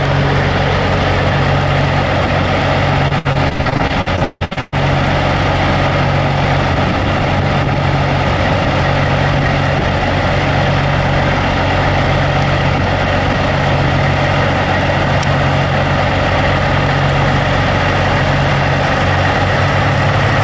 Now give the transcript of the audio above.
(no speech)